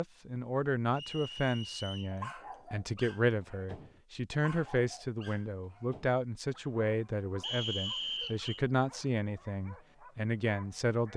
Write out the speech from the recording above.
In order not to offend Sonia and to get rid of her, she turned her face to the window, looked out in such a way that it was evident that she could not see anything, and again settled